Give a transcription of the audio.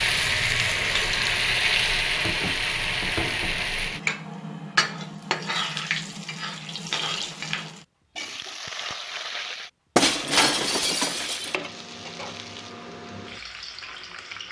(no speech)